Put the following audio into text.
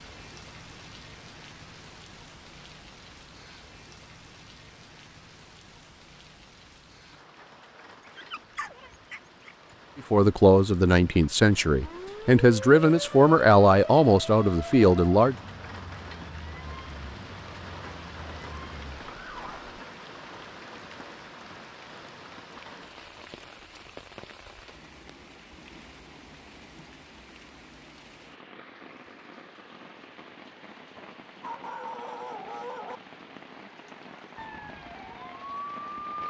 before the close of the 19th century, and has driven its former ally almost out of the field in large.